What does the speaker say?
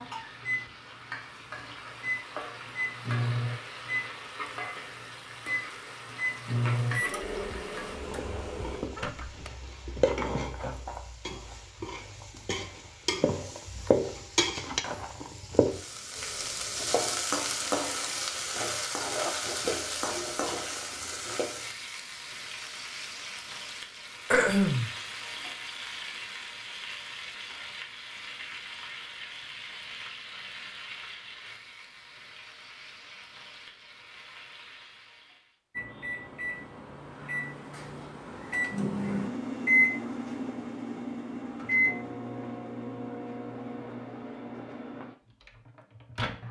(no speech)